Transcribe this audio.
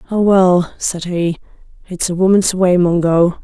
"Oh well," said he, "it's a woman's way, Mungo.